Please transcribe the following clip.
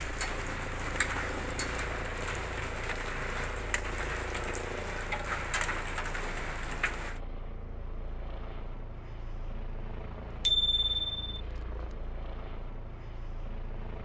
(no speech)